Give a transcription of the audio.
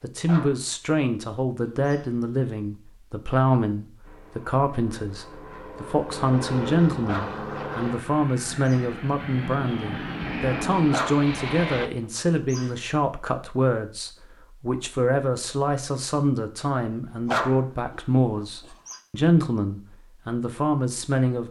The timbers strain to hold the dead and the living, the ploughmen, the carpenters, the fox-hunting gentlemen, and the farmers smelling of mutton brandy. Their tongues join together in syllabing the sharp-cut words, which forever slice asunder time and the broad-backed moors. Gentlemen, and the farmers smelling of